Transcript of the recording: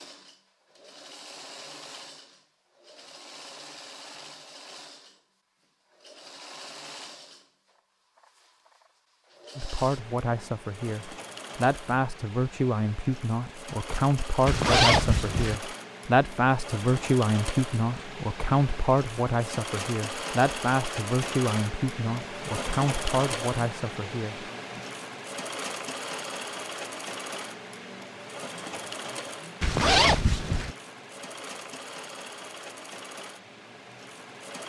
Part what I suffer here. That fast to virtue I impute not, or count part what I suffer here. That fast to virtue I impute not, or count part what I suffer here. That fast to virtue I impute not, or count part what I suffer here.